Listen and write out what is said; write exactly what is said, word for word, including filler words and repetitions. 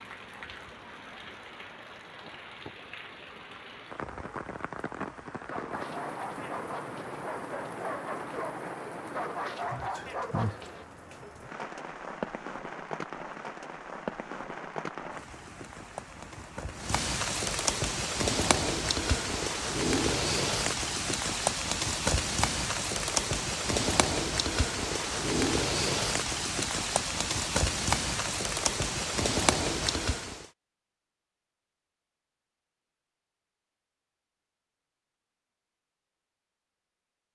(no speech)